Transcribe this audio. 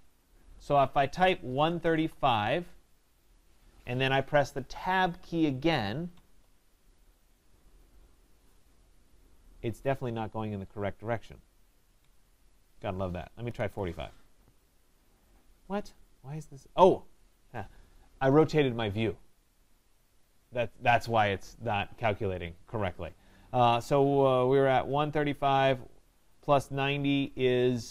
So if I type 135, and then I press the tab key again, it's definitely not going in the correct direction. Gotta love that. Let me try 45. What? Why is this? Oh, I rotated my view. That's why it's not calculating correctly. So we're at 135 plus 90 is